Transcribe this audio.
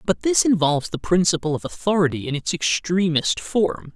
But this involves the principle of authority in its extremist form.